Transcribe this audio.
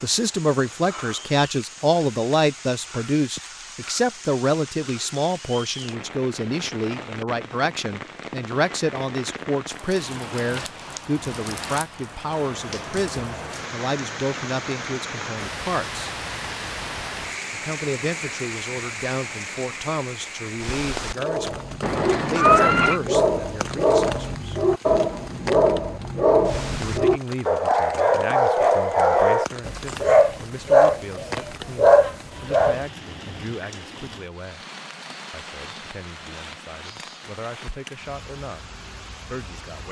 The system of reflectors catches all of the light thus produced, except the relatively small portion which goes initially in the right direction, and directs it on this quartz prism where, due to the refractive powers of the prism, the light is broken up into its component parts. The company of infantry was ordered down from Fort Thomas to relieve the garrison. They were worse than their predecessors. They were taking leave of each other, and Agnes was going to embrace her and kiss her, when Mr. Whitfield stepped between them, as if by accident, and drew Agnes quickly away. I said, pretending to be undecided, whether I shall take a shot or not. Burgess got